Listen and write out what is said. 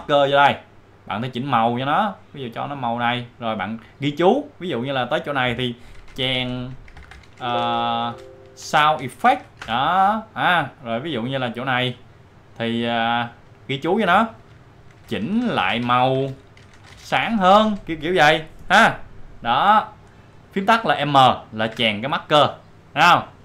cơ vô đây, bạn phải chỉnh màu cho nó, ví dụ cho nó màu này, rồi bạn ghi chú, ví dụ như là tới chỗ này thì chèn sound effect đó, rồi ví dụ như là chỗ này thì ghi chú cho nó chỉnh lại màu sáng hơn, kiểu vậy ha. Đó, phím tắt là M là chèn cái marker, thấy không?